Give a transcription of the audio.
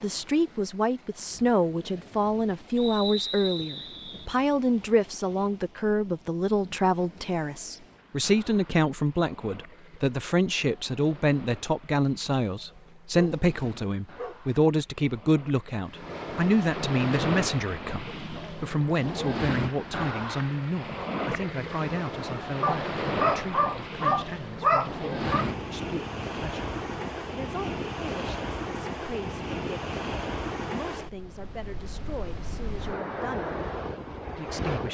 The street was white with snow which had fallen a few hours earlier, piled in drifts along the curb of the little-travelled terrace. Received an account from Blackwood that the French ships had all bent their top-gallant sails. Sent the Pickle to him, with orders to keep a good look-out. I knew that to mean that a messenger had come, but from whence or bearing what tidings I knew not. I think I cried out as I fell back, retreated with clenched hands from before me, which split with pleasure. It is only foolishness to seek praise from given. Most things are better destroyed as soon as you have done them.